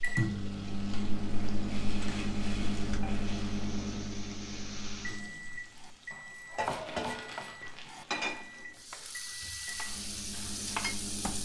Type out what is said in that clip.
(no speech)